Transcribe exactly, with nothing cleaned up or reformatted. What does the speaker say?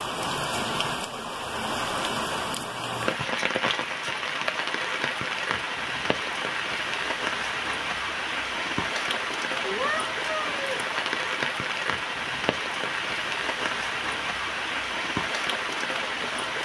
(no speech)